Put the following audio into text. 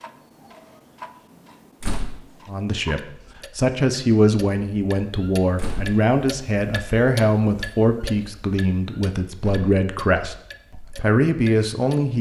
on the ship, such as he was when he went to war, and round his head a fair helm with 4 peaks gleamed with its blood-red crest. Paraebius only